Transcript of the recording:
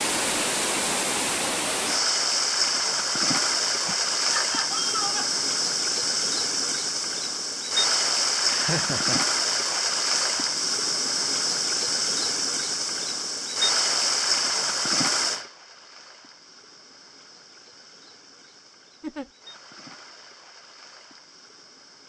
(no speech)